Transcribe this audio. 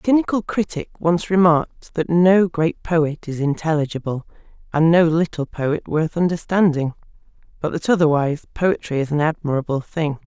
cynical critic once remarked that no great poet is intelligible, and no little poet worth understanding, but that otherwise poetry is an admirable thing.